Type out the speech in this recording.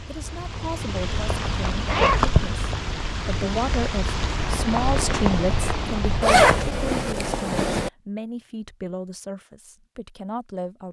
It is not possible for us to drink at thickness, but the water of small streamlets can be held thickly to the stone many feet below the surface, but cannot live out